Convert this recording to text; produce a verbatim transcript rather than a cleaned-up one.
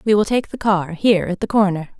We will take the car here at the corner.